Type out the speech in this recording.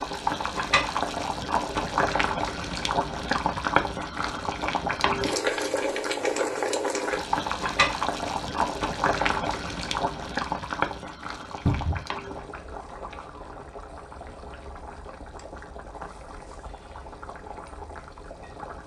(no speech)